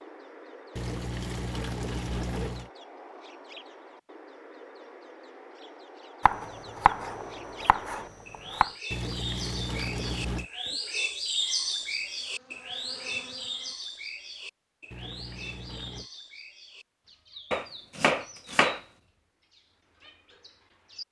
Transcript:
(no speech)